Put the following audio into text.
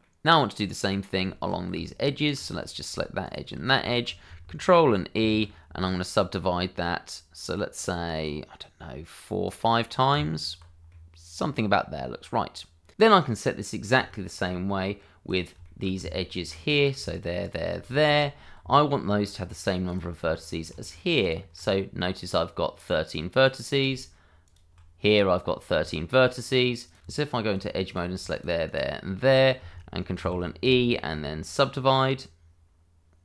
Now I want to do the same thing along these edges, so let's just select that edge and that edge, Control and E, and I'm going to subdivide that, so let's say, I don't know, 4 or 5 times, something about there looks right. Then I can set this exactly the same way with these edges here, so there. I want those to have the same number of vertices as here, so notice I've got 13 vertices, here I've got 13 vertices, so if I go into edge mode and select there, and Control and E, and then subdivide,